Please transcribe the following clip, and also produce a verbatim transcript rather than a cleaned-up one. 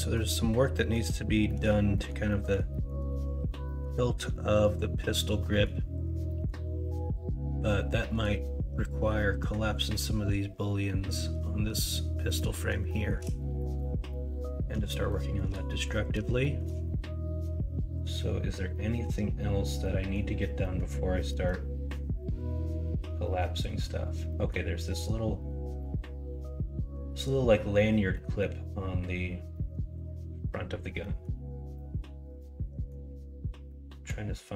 So there's some work that needs to be done to kind of the hilt of the pistol grip, but that might require collapsing some of these bullions on this pistol frame here, and to start working on that destructively. So is there anything else that I need to get done before I start collapsing stuff? Okay, there's this little this little like lanyard clip on the front of the gun. I'm trying to find